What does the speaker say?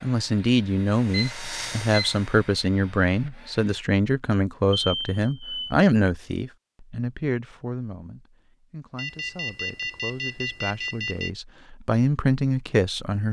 "Unless indeed you know me, and have some purpose in your brain," said the stranger, coming close up to him. "I am no thief," and appeared for the moment inclined to celebrate the close of his bachelor days by imprinting a kiss on her